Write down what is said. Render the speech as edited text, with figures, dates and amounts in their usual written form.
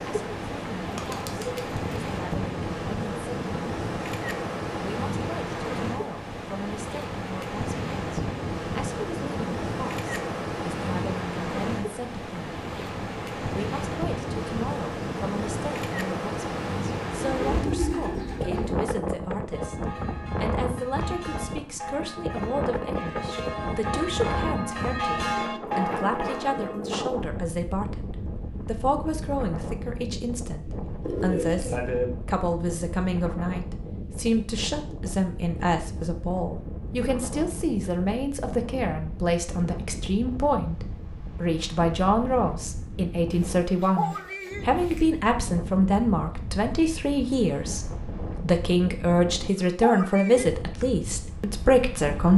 And as the latter could speak scarcely a word of English, the two shook hands heartily and clapped each other on the shoulder as they parted. The fog was growing thicker each instant, and this, coupled with the coming of night, seemed to shut them in as with a pall. You can still see the remains of the cairn placed on the extreme point, reached by John Ross in 1831, having been absent from Denmark 23 years. The king urged his return for a visit at least, but pricked their conscience.